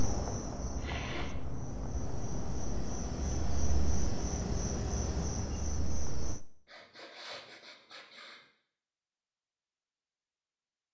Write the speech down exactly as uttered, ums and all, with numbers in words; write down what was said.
(no speech)